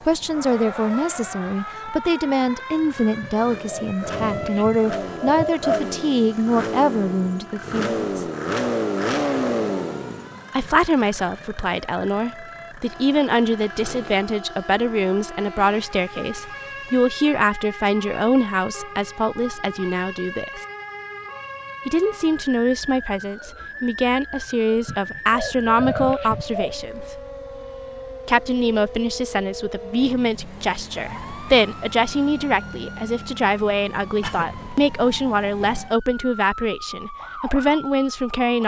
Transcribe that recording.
Questions are therefore necessary, but they demand infinite delicacy and tact in order neither to fatigue nor ever wound the feelings. "I flatter myself," replied Elinor, "that even under the disadvantage of better rooms and a broader staircase, you will hereafter find your own house as faultless as you now do this." He didn't seem to notice my presence and began a series of astronomical observations. Captain Nemo finished his sentence with a vehement gesture. Then, addressing me directly, as if to drive away an ugly thought, "Make ocean water less open to evaporation, and prevent winds from carrying